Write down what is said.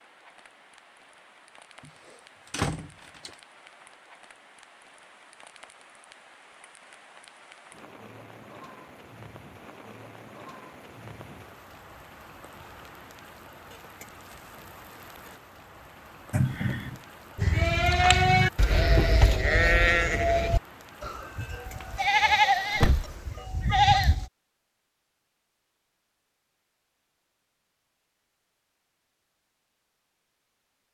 (no speech)